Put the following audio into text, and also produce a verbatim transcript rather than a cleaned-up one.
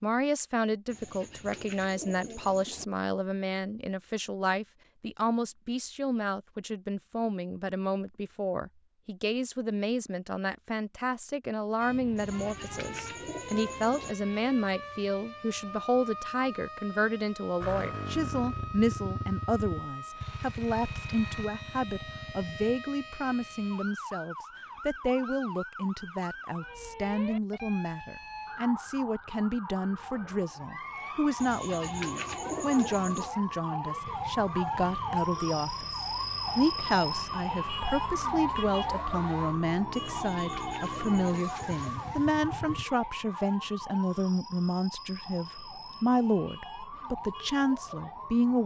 Marius found it difficult to recognize in that polished smile of a man in official life the almost bestial mouth which had been foaming but a moment before. He gazed with amazement on that fantastic and alarming metamorphosis, and he felt as a man might feel who should behold a tiger converted into a lawyer. Chisel, Mizzle, and otherwise have lapsed into a habit of vaguely promising themselves that they will look into that outstanding little matter, and see what can be done for Drizzle, who is not well used, when Jarndyce and Jarndyce shall be got out of the office. Bleak House, I have purposely dwelt upon the romantic side of familiar things. The man from Shropshire ventures another remonstrative "My lord," but the Chancellor, being a